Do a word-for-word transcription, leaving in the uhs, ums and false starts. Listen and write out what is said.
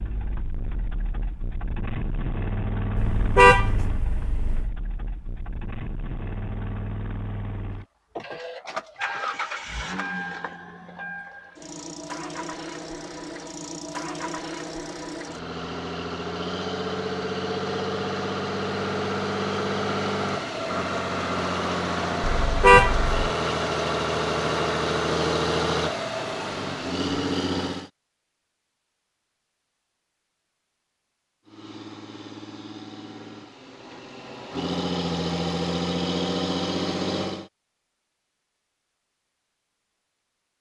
(no speech)